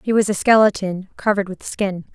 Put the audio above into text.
He was a skeleton, covered with skin.